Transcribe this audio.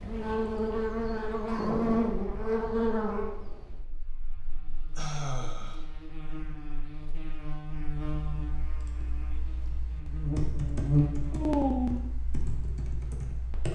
(no speech)